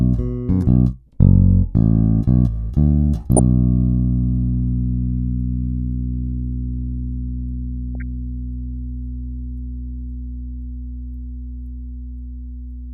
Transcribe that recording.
(no speech)